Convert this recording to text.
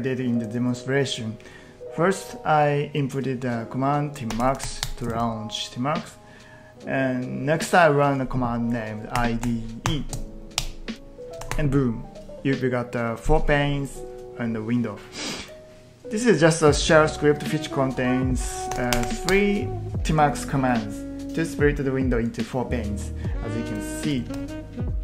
did in the demonstration. First, I inputted the command tmux to launch tmux, and next I run a command named IDE, and boom, you got the 4 panes and the window. This is just a shell script which contains 3 tmux commands to split the window into 4 panes, as you can see.